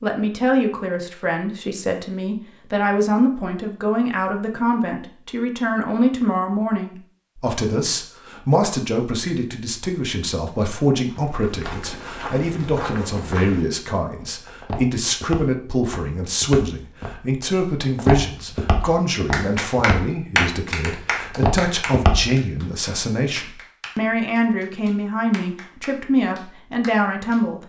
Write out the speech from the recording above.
"Let me tell you, clearest friend," she said to me, "that I was on the point of going out of the convent, to return only to morrow morning." After this, Master Joe proceeded to distinguish himself by forging opera tickets, and even documents of various kinds, indiscriminate pilfering and swindling, interpreting visions, conjuring, and finally, it is declared, a touch of genuine assassination. Merry Andrew came behind me, tripped me up, and down I tumbled.